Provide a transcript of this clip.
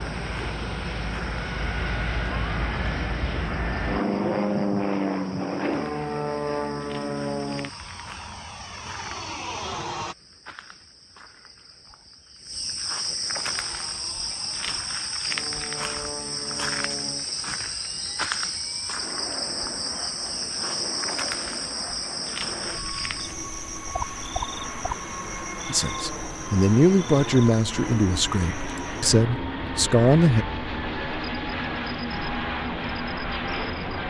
Says, and they nearly brought your master into a scrape. He said, scar on the head.